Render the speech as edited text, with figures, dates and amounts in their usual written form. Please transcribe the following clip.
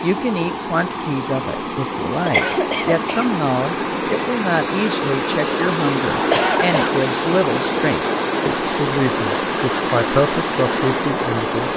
You can eat quantities of it if you like, yet somehow it will not easily check your hunger, and it gives little strength. It's everything. It's my purpose for sleeping a little.